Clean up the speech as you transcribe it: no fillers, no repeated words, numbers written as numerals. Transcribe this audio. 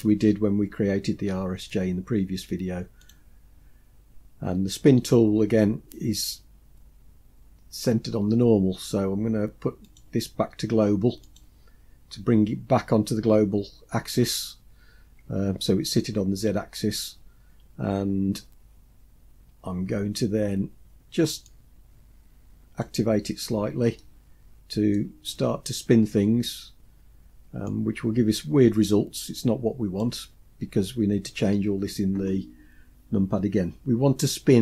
we did when we created the RSJ in the previous video. And the spin tool again is centered on the normal, so I'm going to put this back to global to bring it back onto the global axis, so it's sitting on the Z axis, and I'm going to then just activate it slightly to start to spin things, which will give us weird results. It's not what we want because we need to change all this in the numpad again. We want to spin